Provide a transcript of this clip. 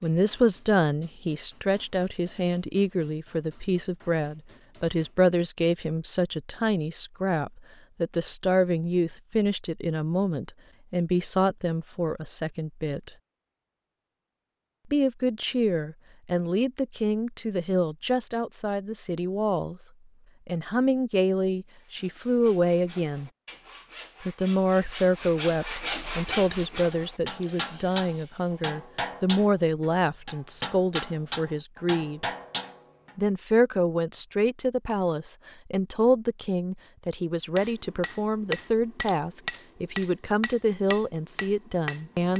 When this was done, he stretched out his hand eagerly for the piece of bread, but his brothers gave him such a tiny scrap that the starving youth finished it in a moment, and besought them for a second bit. 'Be of good cheer, and lead the King to the hill just outside the city walls.' And humming gaily, she flew away again. But the more Ferko wept and told his brothers that he was dying of hunger, the more they laughed and scolded him for his greed. Then Ferko went straight to the palace and told the King that he was ready to perform the third task if he would come to the hill and see it done. And